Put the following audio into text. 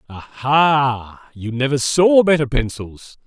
Aha! You never saw better pencils.